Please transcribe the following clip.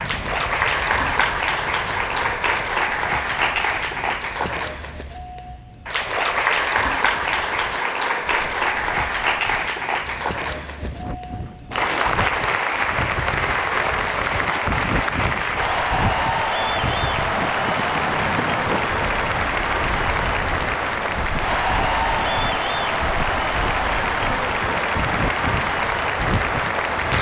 (no speech)